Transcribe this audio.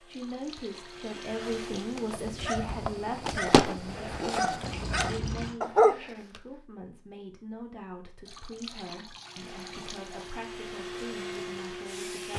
She noticed that everything was as she had left it before, with many future improvements made no doubt to please her, because a practical thing would not always